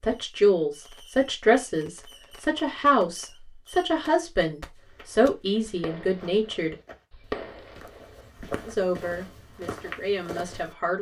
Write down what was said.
such jewels, such dresses, such a house, such a husband, so easy and good-natured. It was over. Mr. Graham must have hardly